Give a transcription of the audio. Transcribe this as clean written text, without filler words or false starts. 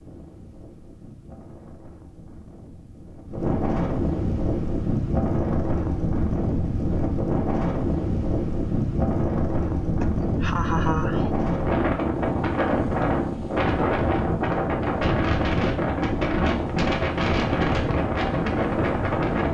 (no speech)